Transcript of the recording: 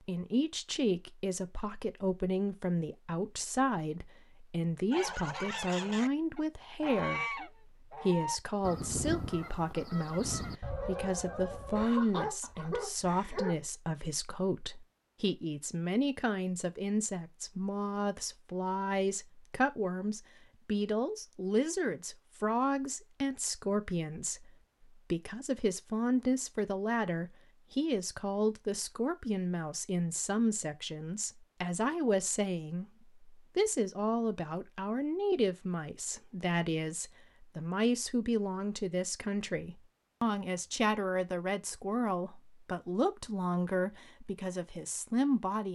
In each cheek is a pocket opening from the outside, and these pockets are lined with hair. He is called Silky Pocket Mouse because of the fineness and softness of his coat. He eats many kinds of insects, moths, flies, cutworms, beetles, lizards, frogs, and scorpions. Because of his fondness for the latter, he is called the scorpion mouse in some sections. As I was saying, this is all about our native mice, that is, the mice who belong to this country. Long as Chatterer the red squirrel, but looked longer because of his slim body